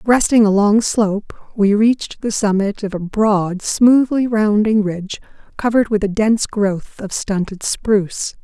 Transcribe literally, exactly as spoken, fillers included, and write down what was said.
Resting a long slope, we reached the summit of a broad, smoothly rounding ridge covered with a dense growth of stunted spruce.